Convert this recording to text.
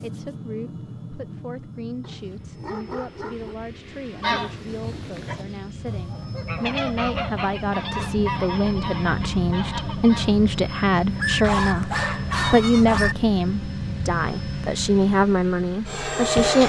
It took root, put forth green shoots, and grew up to be the large tree under which we old folks are now sitting. Many a night have I got up to see if the wind had not changed, and changed it had, sure enough. But you never came. Die, that she may have my money, but she shan't